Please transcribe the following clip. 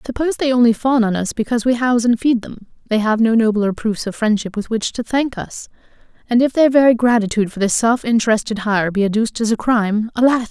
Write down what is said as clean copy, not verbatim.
Suppose they only fawn on us because we house and feed them. They have no nobler proofs of friendship with which to thank us. And if their very gratitude for this self-interested hire be adduced as a crime, alas!